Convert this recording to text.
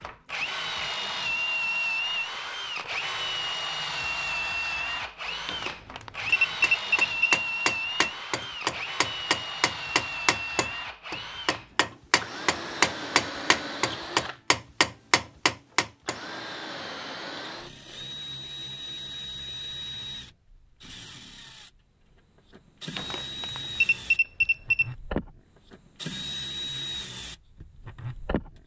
(no speech)